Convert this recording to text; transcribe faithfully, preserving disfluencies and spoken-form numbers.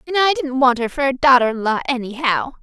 and I didn't want her for a daughter-in-law anyhow.